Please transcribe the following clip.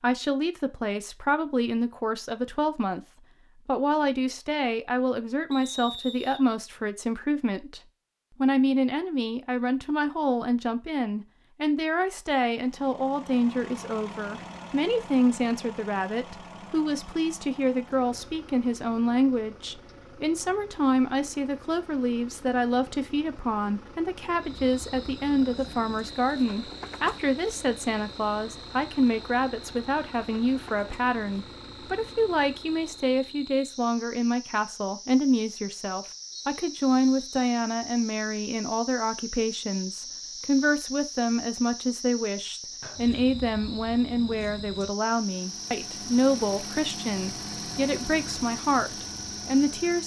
I shall leave the place probably in the course of a 12-month, but while I do stay, I will exert myself to the utmost for its improvement. When I meet an enemy, I run to my hole and jump in, and there I stay until all danger is over." "Many things," answered the rabbit, who was pleased to hear the girl speak in his own language. "In summertime I see the clover leaves that I love to feed upon, and the cabbages at the end of the farmer's garden." "After this," said Santa Claus, "I can make rabbits without having you for a pattern. But if you like, you may stay a few days longer in my castle and amuse yourself. I could join with Diana and Mary in all their occupations, converse with them as much as they wished, and aid them when and where they would allow me. Right, noble, Christian, yet it breaks my heart, and the tears